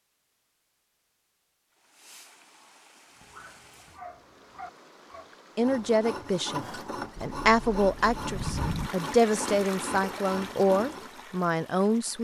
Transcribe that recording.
Energetic bishop, an affable actress, a devastating cyclone, or mine own sweet